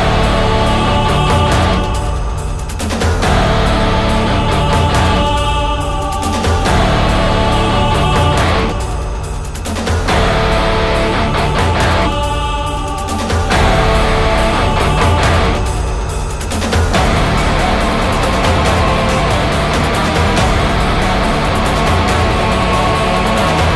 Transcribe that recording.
(no speech)